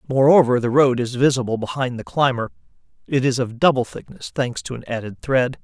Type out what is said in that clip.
Moreover, the road is visible behind the climber. It is of double thickness thanks to an added thread,